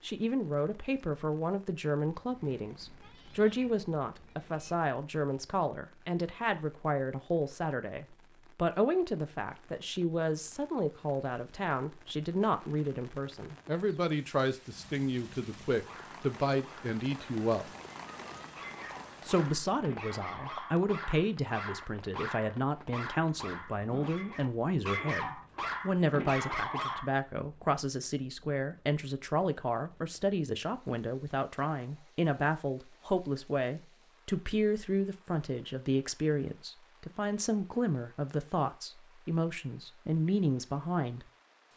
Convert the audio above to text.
She even wrote a paper for one of the German club meetings. Georgie was not a facile German scholar, and it had required a whole Saturday. But owing to the fact that she was suddenly called out of town, she did not read it in person. Everybody tries to sting you to the quick, to bite and eat you up. So besotted was I would have paid to have this printed if I had not been counseled by an older and wiser head. One never buys a package of tobacco, crosses a city square, enters a trolley car, or studies a shop window without trying, in a baffled, hopeless way, to peer through the frontage of the experience, to find some glimmer of the thoughts, emotions, and meanings behind.